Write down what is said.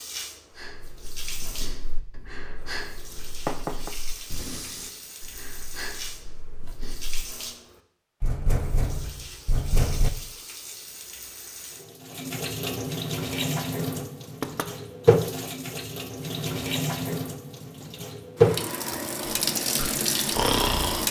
(no speech)